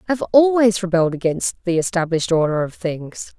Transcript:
have always rebelled against the established order of things.